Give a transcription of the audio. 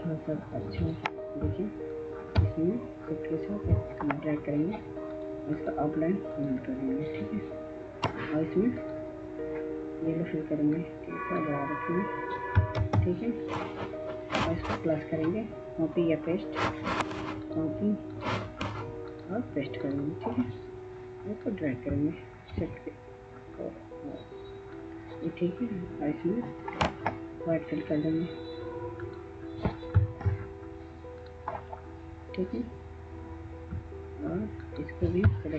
अच्छा देखिए इसमें सबके साथ हम ड्रैग करेंगे और इसका आउटलाइन होल्ड कर देंगे, ठीक है। और इसमें येलो फिल करेंगे, थोड़ा बड़ा रखेंगे, ठीक है। और इसको प्लस करेंगे, कॉपी या पेस्ट, कॉपी और पेस्ट करेंगे, ठीक है। इसको ड्रैग करेंगे सेट के, ये ठीक है। और इसमें वाइट फिल कर देंगे, ठीक है। और इसको भी